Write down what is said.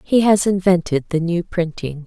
He has invented the new printing.